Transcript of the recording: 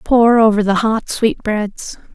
Pour over the hot sweetbreads.